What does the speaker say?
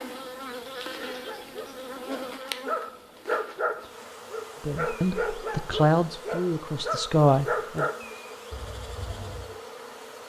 And the clouds flew across the sky.